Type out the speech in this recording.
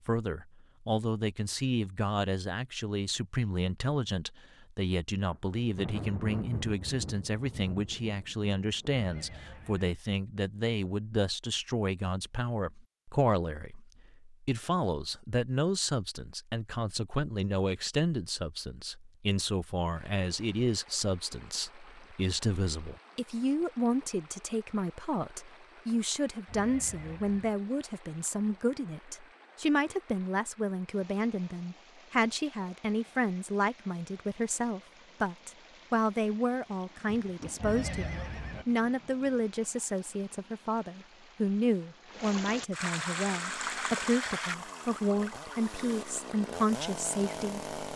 Further, although they conceive God as actually supremely intelligent, they yet do not believe that he can bring into existence everything which he actually understands, for they think that they would thus destroy God's power. Corollary. It follows that no substance, and consequently no extended substance, insofar as it is substance, is divisible. If you wanted to take my part, you should have done so when there would have been some good in it. She might have been less willing to abandon them had she had any friends like-minded with herself, but, while they were all kindly disposed to her, none of the religious associates of her father, who knew, or might have known her well, approved of her, of warmth and peace and conscious safety.